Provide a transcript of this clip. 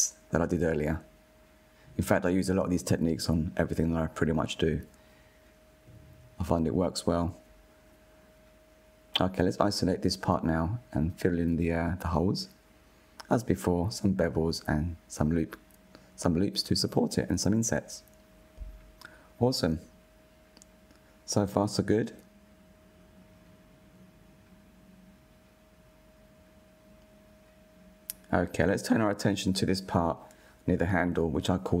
that I did earlier. In fact, I use a lot of these techniques on everything that I pretty much do. I find it works well. Okay, let's isolate this part now and fill in the holes. As before, some bevels and some loops to support it and some insets. Awesome. So far so good. Okay, let's turn our attention to this part near the handle, which I call